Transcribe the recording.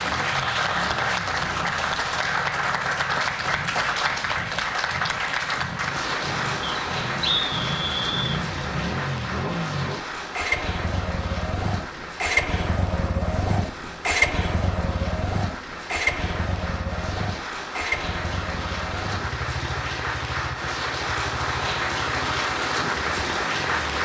(no speech)